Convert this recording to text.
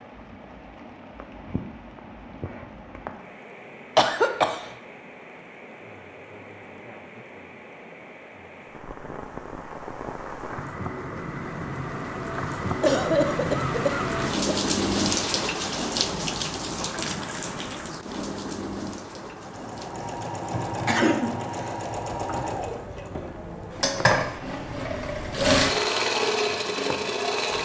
(no speech)